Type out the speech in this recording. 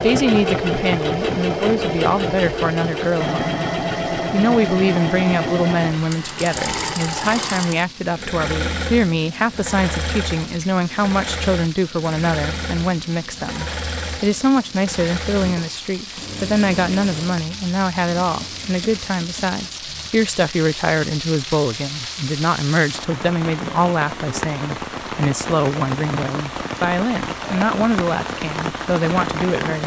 Daisy needs a companion, and the boys would be all the better for another girl among them. You know we believe in bringing up little men and women together, and it is high time we acted up to our belief. Dear me, half the science of teaching is knowing how much children do for one another, and when to mix them. It is so much nicer than fiddling in the street, but then I got none of the money, and now I had it all, and a good time besides. Here Stuffy retired into his bowl again, and did not emerge till Demi made them all laugh by saying, in his slow, wondering way, "Violin," and not one of the lads came, though they want to do it very